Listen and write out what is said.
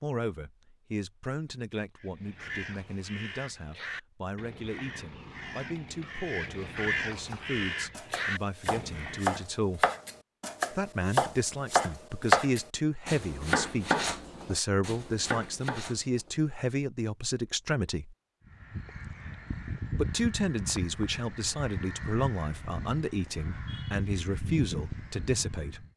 Moreover, he is prone to neglect what nutritive mechanism he does have by irregular eating, by being too poor to afford wholesome foods, and by forgetting to eat at all. That man dislikes them because he is too heavy on his feet. The cerebral dislikes them because he is too heavy at the opposite extremity. But two tendencies which help decidedly to prolong life are undereating and his refusal to dissipate.